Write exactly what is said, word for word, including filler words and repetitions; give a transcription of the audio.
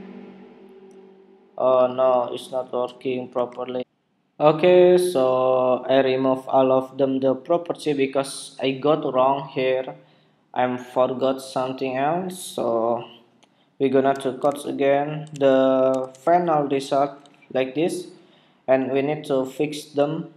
Oh no, it's not working properly. Okay, so I remove all of them the property because I got wrong here. I forgot something else. So we're gonna to code again the final result like this, and we need to fix them.